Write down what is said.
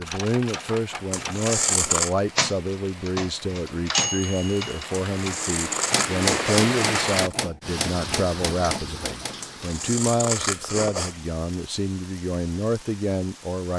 The balloon at first went north with a light southerly breeze till it reached 300 or 400 feet. Then it turned to the south but did not travel rapidly. When 2 miles of thread had gone, it seemed to be going north again or right.